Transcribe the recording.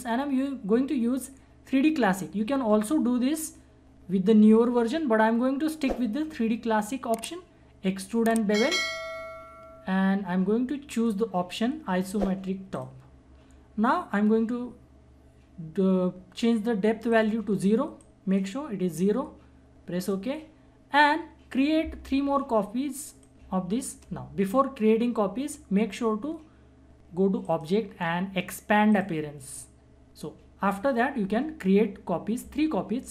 and I'm going to use 3D Classic. You can also do this with the newer version, but I'm going to stick with the 3D Classic option, extrude and bevel, and I'm going to choose the option isometric top. Now I'm going to change the depth value to 0. Make sure it is 0. Press OK and create 3 more copies of this. Now before creating copies, make sure to go to object and expand appearance. So after that you can create copies, 3 copies.